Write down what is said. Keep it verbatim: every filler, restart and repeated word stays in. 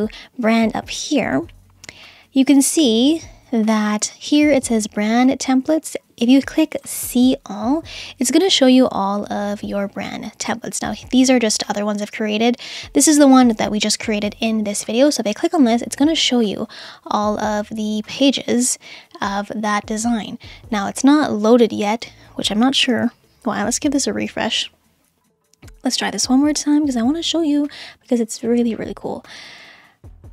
brand up here, you can see that here it says brand templates. If you click see all, it's going to show you all of your brand templates. Now, these are just other ones I've created. This is the one that we just created in this video. So if I click on this, it's going to show you all of the pages of that design. Now, it's not loaded yet, which I'm not sure why. Let's give this a refresh. Let's try this one more time because I want to show you, because it's really, really cool.